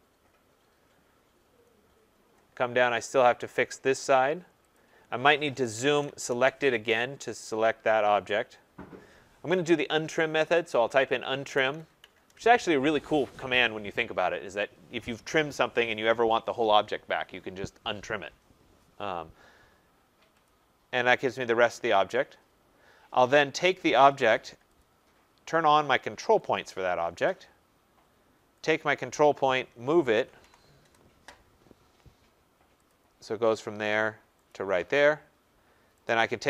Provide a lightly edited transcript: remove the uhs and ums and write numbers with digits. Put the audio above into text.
Come down, I still have to fix this side. I might need to zoom select it again to select that object. I'm going to do the untrim method, so I'll type in untrim, which is actually a really cool command when you think about it, is that if you've trimmed something and you ever want the whole object back, you can just untrim it. And that gives me the rest of the object. I'll then take the object, turn on my control points for that object, take my control point, move it, so it goes from there to right there. Then I can take